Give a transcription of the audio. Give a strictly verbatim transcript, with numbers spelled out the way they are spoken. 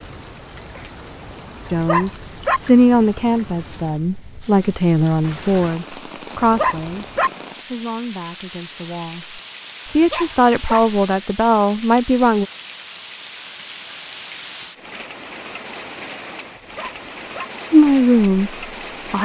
Jones, sitting on the camp bedstead, like a tailor on his board, cross-legged, his long back against the wall. Beatrice thought it probable that the bell might be rung. My room.